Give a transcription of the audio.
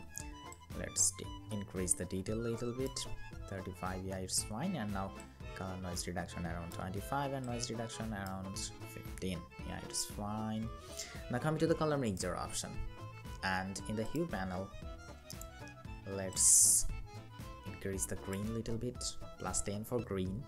Let's increase the detail a little bit. 35, yeah, it's fine. And now color noise reduction around 25 and noise reduction around 15. Yeah, it's fine. Now coming to the color mixer option, and in the hue panel, let's increase the green a little bit, +10 for green.